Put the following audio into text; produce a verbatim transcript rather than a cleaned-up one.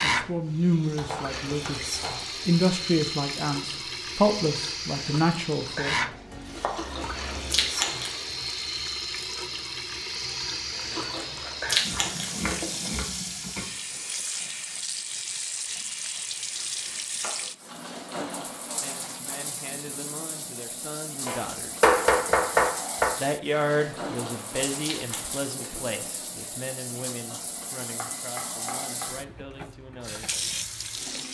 form numerous like locusts, industrious like ants, thoughtless like a natural force. Handed them on to their sons and daughters. That yard was a busy and pleasant place, with men and women running across from one bright building to another.